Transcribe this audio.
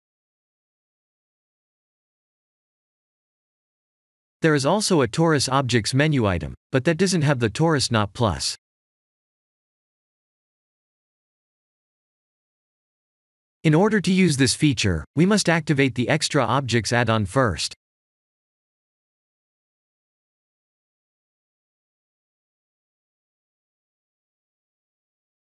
There is also a Taurus Objects menu item, but that doesn't have the Taurus Knot Plus. In order to use this feature, we must activate the Extra Objects add-on first.